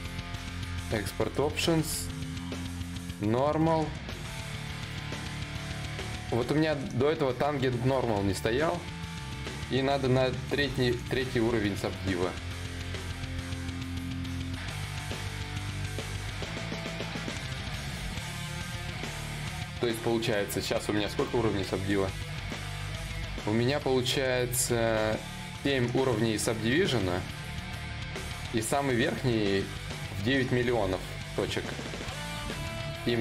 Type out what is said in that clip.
Export Options, Normal. Вот у меня до этого Tangent Normal не стоял. И надо на третий уровень Subdiv. То есть получается, сейчас у меня сколько уровней Subdiv? У меня получается 7 уровней Subdivision. И самый верхний в 9 миллионов точек.